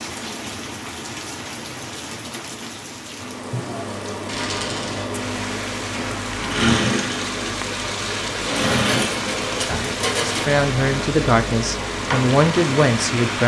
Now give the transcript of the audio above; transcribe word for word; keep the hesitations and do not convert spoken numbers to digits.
Fell her into the darkness and wondered whence he would